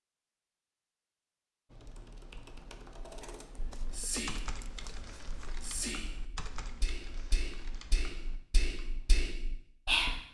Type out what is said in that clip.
(no speech)